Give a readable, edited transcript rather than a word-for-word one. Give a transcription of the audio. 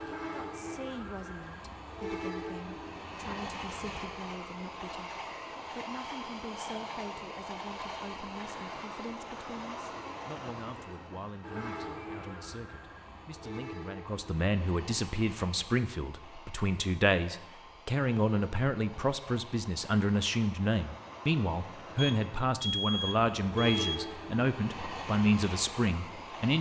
You cannot see, Rosalind, he began again, trying to be simply brave and not bitter. But nothing can be so fatal as a want of openness and confidence between us. Not long afterward, while in Bloomington, out on the circuit, Mr. Lincoln ran across the man who had disappeared from Springfield between 2 days, carrying on an apparently prosperous business under an assumed name. Meanwhile, Hearn had passed into one of the large embrasures and opened, by means of a spring,